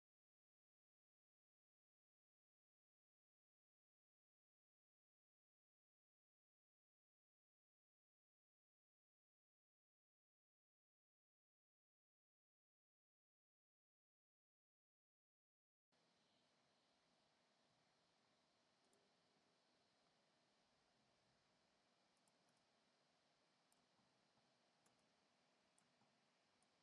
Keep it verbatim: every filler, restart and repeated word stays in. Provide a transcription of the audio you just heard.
(no speech)